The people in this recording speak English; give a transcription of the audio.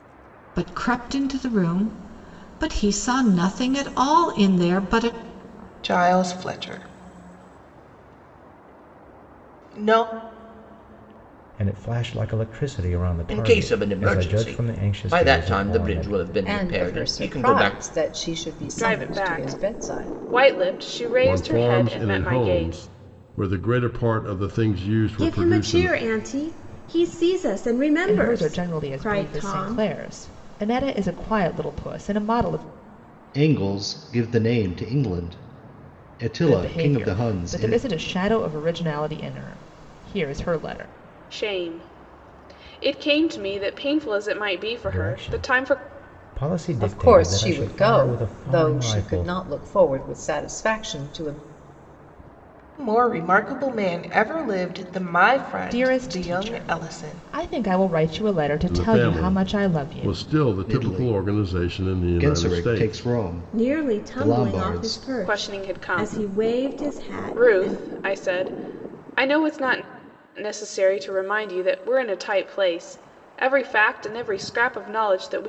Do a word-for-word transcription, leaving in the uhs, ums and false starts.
but crept into the room, but he saw nothing at all in there but a... Giles Fletcher. No. And it flashed like electricity around the target. In case of an emergency, from the anxious by that time the bridge will have been and repaired, and he can go back. That she should be summoned to his bedside. White-lipped, she raised her head and met my gaze. Where the greater part of the things used were produced. Give him a cheer, Auntie. He sees us and remembers. And hers are generally as bright as Saint Clair's. Annetta is a quiet little puss and a model of... Ingalls give the name to England. Attila, king of the Huns. But there isn't a shadow of originality in her. Here is her letter. Shame. It came to me that painful as it might be for her, the time for... Policy dictated of course she would go, though she could not look forward with satisfaction to a more remarkable man ever lived than my friend, dearest the young teacher. Ellison. I think I will write you a letter to tell you how much I love you. Was still the typical Italy. Organization in the United Genseric States. Takes Rome. Nearly tumbling off his perch. Questioning had come. As he waved his hat. Ruth, and... I said, I know it's not necessary to remind you that we're in a tight place. Every fact and every scrap of knowledge that we